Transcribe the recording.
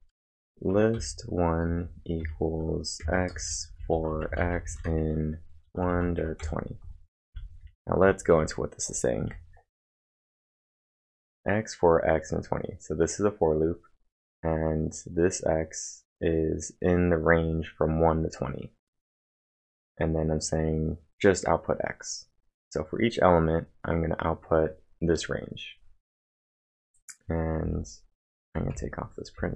list1 equals x for x in 1 to 20. Now let's go into what this is saying. X for x in 20. So this is a for loop, and this x is in the range from 1 to 20. And then I'm saying just output x. So for each element, I'm going to output this range. And I'm going to take off this print